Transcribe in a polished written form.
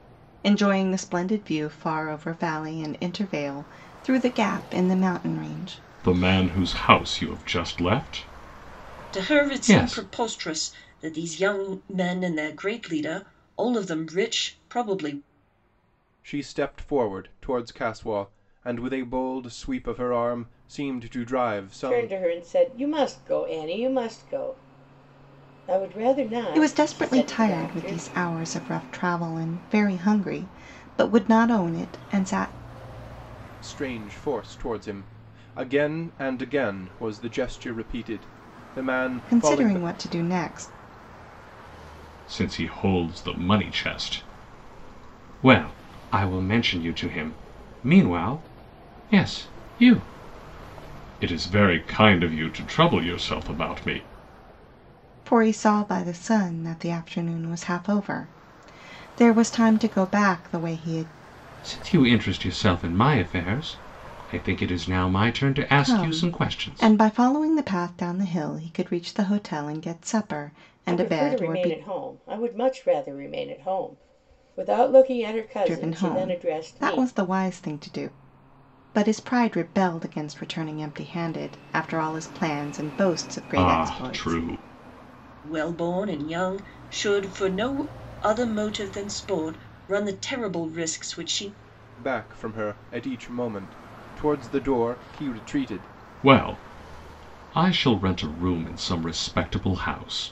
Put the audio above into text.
enjoying the splendid view far over valley and intervale through the gap in the mountain range. The man whose house you have just left? To her it seemed preposterous that these young men and their great leader, all of them rich, probably. She stepped forward towards Caswall, and with a bold sweep of her arm seemed to drive some... Turned to her and said, "You must go, Annie, you must go." "I would rather not." He was desperately tired with these hours of rough travel and very hungry, but would not own it, and sat... Strange force towards him. Again and again was the gesture repeated. The man... Considering what to do next. Since he holds the money chest. Well, I will mention you to him. Meanwhile... Yes, you. It is very kind of you to trouble yourself about me. For he saw by the sun that the afternoon was half over. There was time to go back the way he had... Since you interest yourself in my affairs, I think it is now my turn to ask you some questions. And by following the path down the hill, he could reach the hotel and get supper and a bed. I prefer to remain at home. I would much rather remain at home. Without looking at her cousin, she then addressed me. That was the wise thing to do. But his pride rebelled against returning empty-handed, after all his plans and boasts of great exploits. True. Well-born and young, should, for no other motive than sport, run the terrible risks which she... Back from her at each moment. Towards the door he retreated. Well, I shall rent a room in some respectable house.